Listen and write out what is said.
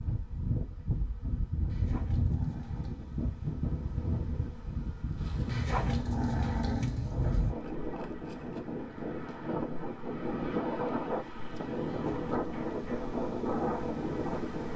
(no speech)